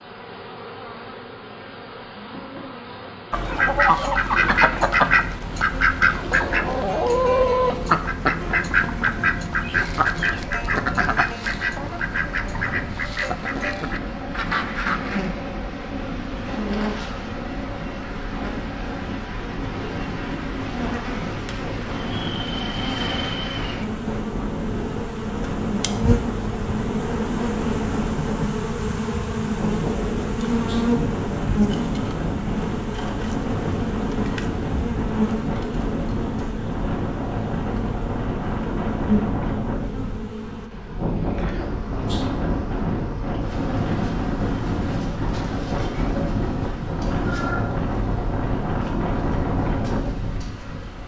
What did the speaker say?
(no speech)